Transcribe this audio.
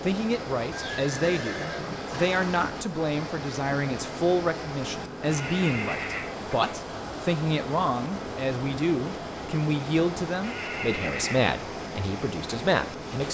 thinking it right as they do. They are not to blame for desiring its full recognition as being right, but, thinking it wrong, as we do, can we yield to them? Made Harris mad, and he produced his map and